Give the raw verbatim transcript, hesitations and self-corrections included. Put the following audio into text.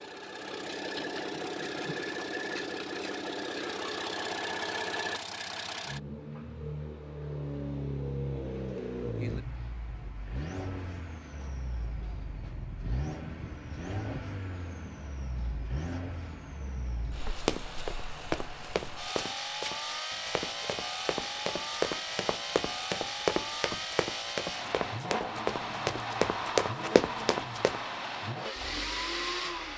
Really?